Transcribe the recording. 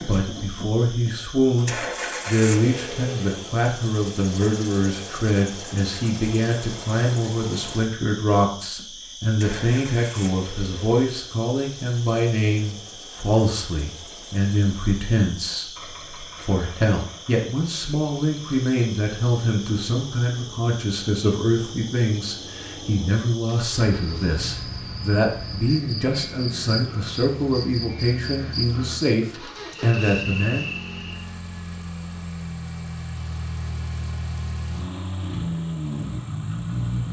But before he swooned, there reached him the clatter of the murderer's tread as he began to climb over the splintered rocks, and the faint echo of his voice calling him by name, falsely and in pretence, for hell. Yet one small link remained that held him to some kind of consciousness of earthly things. He never lost sight of this, that, being just outside the circle of evocation, he was safe, and that the man